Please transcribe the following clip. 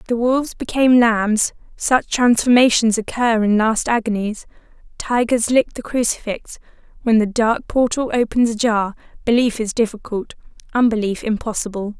The wolves became lambs. Such transformations occur in last agonies. Tigers lick the crucifix. When the dark portal opens ajar, belief is difficult, unbelief impossible.